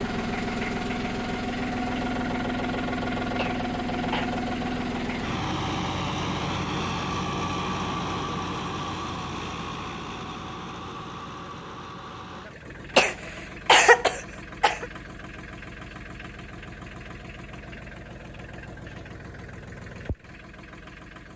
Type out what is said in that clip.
(no speech)